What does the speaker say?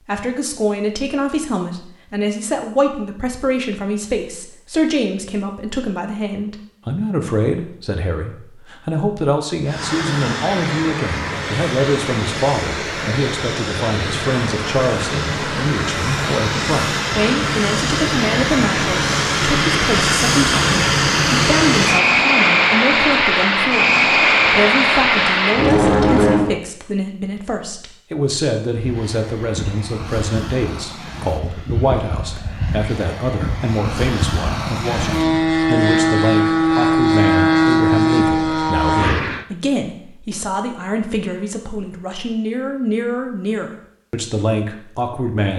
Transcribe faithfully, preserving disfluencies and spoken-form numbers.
After Gascoigne had taken off his helmet, and as he sat wiping the perspiration from his face, Sir James came up and took him by the hand. "I'm not afraid," said Harry, "and I hope that I'll see Aunt Susan and all of you again." He had letters from his father, and he expected to find his friends of Charleston in Richmond or at the front. When, in answer to the command of the marshal, he took his place a second time, he found himself calmer and more collected than before, every faculty no less intensely fixed than it had been at first. It was said that he was at the residence of President Davis, called the White House, after that other and more famous one of Washington, in which the late awkward man Abraham Lincoln now lived. Again, he saw the iron figure of his opponent rushing nearer, nearer, nearer. Which the lank, awkward man